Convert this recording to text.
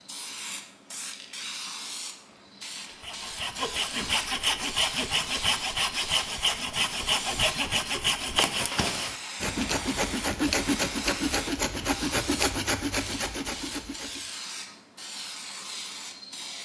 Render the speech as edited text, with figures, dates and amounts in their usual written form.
(no speech)